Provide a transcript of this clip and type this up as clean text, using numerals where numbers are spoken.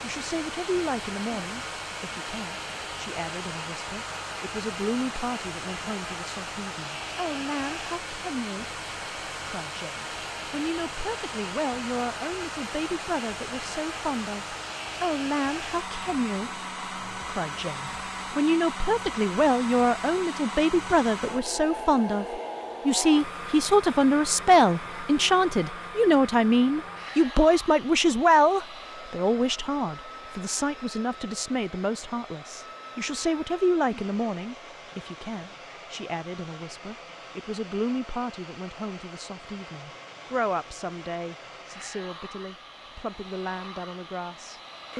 You shall say whatever you like in the morning, if you can," she added in a whisper. It was a gloomy party that went home to the soft evening. "Oh, ma'am, how can you?" cried Jane, "when you know perfectly well you're our own little baby brother that we're so fond of." "Oh, ma'am, how can you?" cried Jane, "when you know perfectly well you're our own little baby brother that we're so fond of. You see, he's sort of under a spell, enchanted, you know what I mean." "You boys might wish as well." They all wished hard, for the sight was enough to dismay the most heartless. "You shall say whatever you like in the morning, if you can," she added in a whisper. It was a gloomy party that went home to the soft evening. "Grow up some day," said Cyril bitterly, plumping the lamb down on the grass.